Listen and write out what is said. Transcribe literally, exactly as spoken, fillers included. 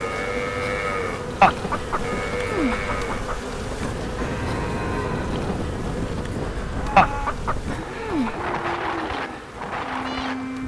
(no speech)